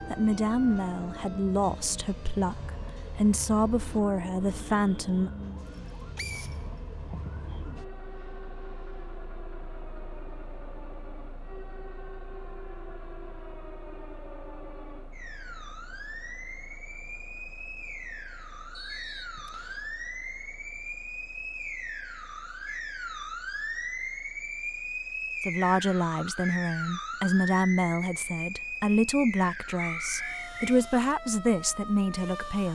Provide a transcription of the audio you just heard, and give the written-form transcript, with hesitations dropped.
that Madame Mel had lost her pluck and saw before her the phantom of larger lives than her own, as Madame Mel had said, a little black dress. It was perhaps this that made her look pale.